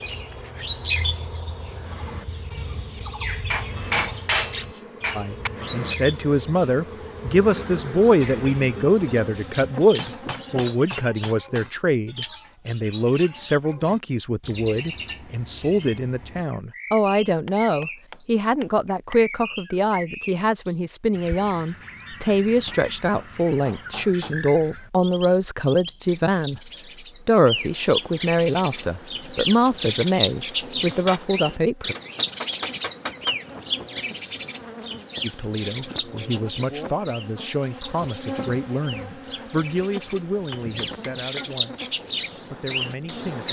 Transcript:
And said to his mother, "Give us this boy, that we may go together to cut wood," for wood cutting was their trade. And they loaded several donkeys with the wood, and sold it in the town. Oh, I don't know. He hadn't got that queer cock of the eye that he has when he's spinning a yarn. Tavia stretched out full-length, shoes and all, on the rose-coloured divan. Dorothy shook with merry laughter, but Martha the maid, with the ruffled-up apron. Toledo, where he was much thought of as showing promise of great learning. Virgilius would willingly have set out at once, but there were many things